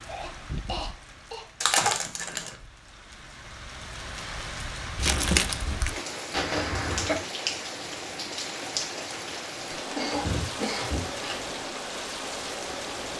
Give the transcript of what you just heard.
(no speech)